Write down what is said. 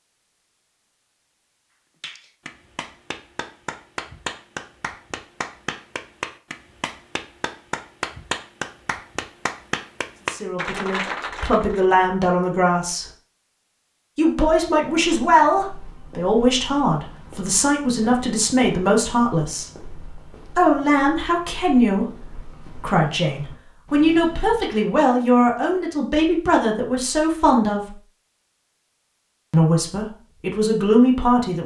Cyril plumping the lamb down on the grass. "You boys might wish as well." They all wished hard, for the sight was enough to dismay the most heartless. "Oh, lamb, how can you?" cried Jane, "when you know perfectly well you're our own little baby brother that we're so fond of." In a whisper, it was a gloomy party that